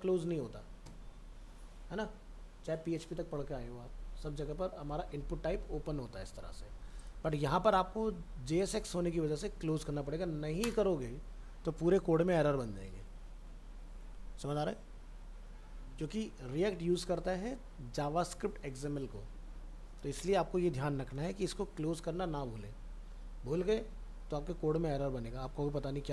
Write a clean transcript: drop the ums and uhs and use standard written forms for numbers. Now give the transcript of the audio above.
Close नहीं होता है ना, चाहे PHP तक पढ़ के आए हो आप, सब जगह पर हमारा इनपुट टाइप ओपन होता है इस तरह से। बट यहाँ पर आपको JSX होने की वजह से क्लोज करना पड़ेगा, नहीं करोगे तो पूरे कोड में एरर बन जाएंगे। समझ आ रहा है? क्योंकि रिएक्ट यूज़ करता है जावास्क्रिप्ट XML को, तो इसलिए आपको ये ध्यान रखना है कि इसको क्लोज करना ना भूलें। भूल गए तो आपके कोड में एरर बनेगा, आपको भी पता नहीं क्या